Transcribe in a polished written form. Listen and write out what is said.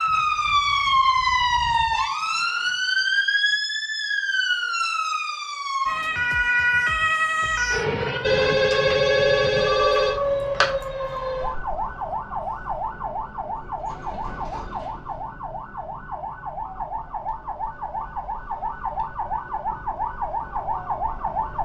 (no speech)